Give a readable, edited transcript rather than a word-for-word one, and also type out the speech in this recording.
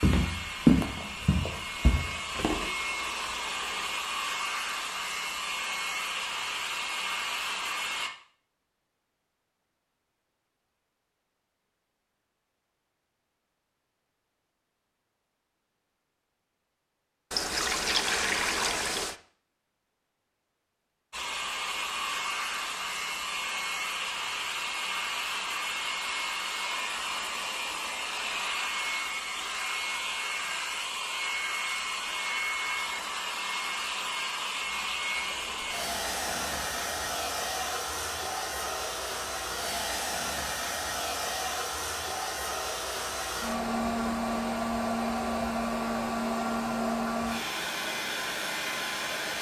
(no speech)